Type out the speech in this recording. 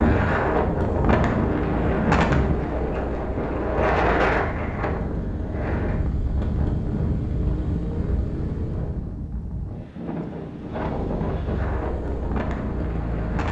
(no speech)